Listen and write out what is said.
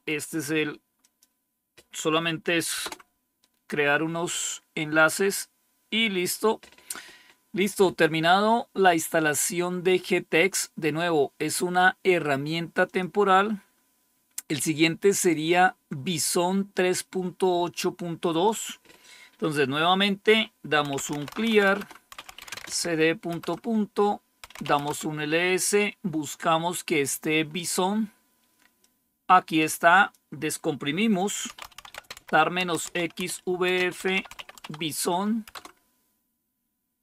Este es solamente es crear unos enlaces y listo. Listo, terminado la instalación de GTEx. De nuevo, es una herramienta temporal. El siguiente sería Bison 3.8.2. Entonces, nuevamente damos un clear, cd punto, damos un ls, buscamos que esté Bison. Aquí está, descomprimimos, tar-xvf Bison.